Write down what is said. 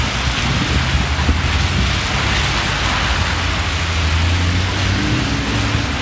(no speech)